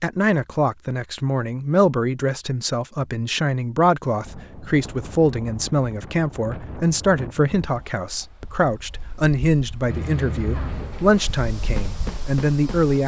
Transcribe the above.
At 9 o'clock the next morning, Melbury dressed himself up in shining broadcloth, creased with folding and smelling of camphor, and started for Hintock House. Crouched, unhinged by the interview, lunchtime came, and then the early